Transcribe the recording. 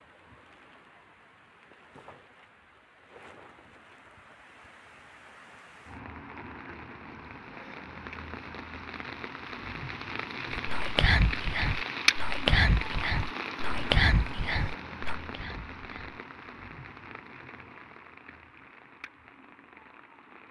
(no speech)